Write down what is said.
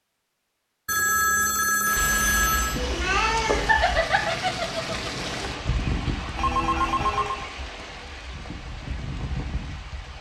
(no speech)